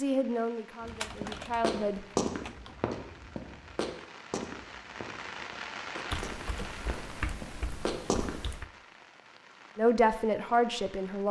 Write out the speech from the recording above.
He had known the convent in his childhood. No definite hardship in her life.